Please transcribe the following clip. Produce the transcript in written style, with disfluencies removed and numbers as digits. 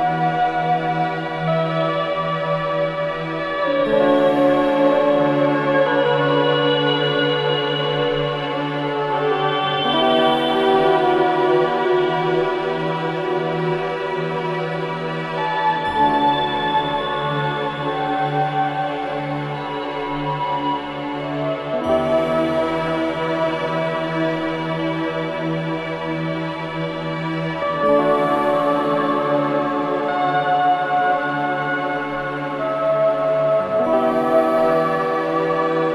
(no speech)